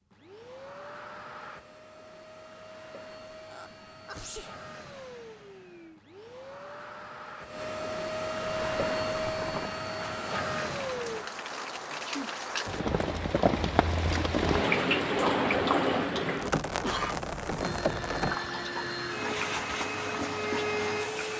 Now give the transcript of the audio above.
(no speech)